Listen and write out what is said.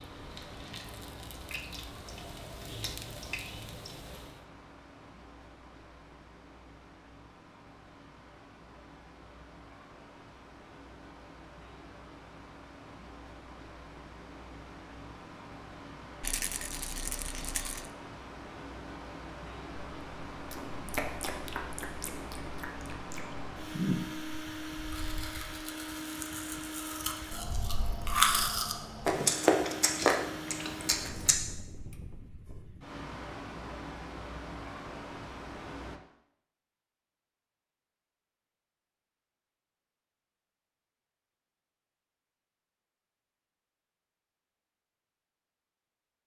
(no speech)